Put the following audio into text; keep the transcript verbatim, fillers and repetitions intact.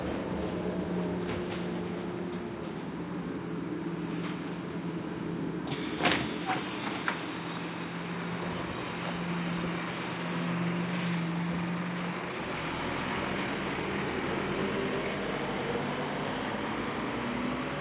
(no speech)